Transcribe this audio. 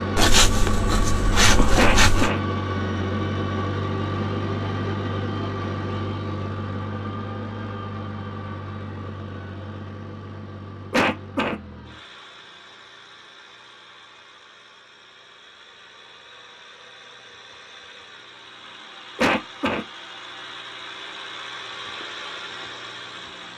(no speech)